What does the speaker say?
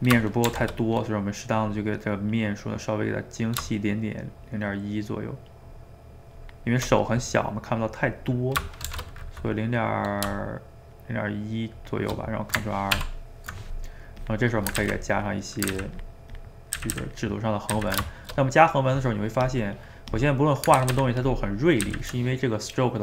面数不够太多，所以我们适当的就给这个面数呢稍微给它精细一点点，0.1左右。因为手很小，我们看不到太多，所以0.1左右吧，然后 Ctrl R。然后这时候我们可以给它加上一些这个制图上的横纹。那么加横纹的时候，你会发现，我现在不论画什么东西，它都很锐利，是因为这个 stroke 的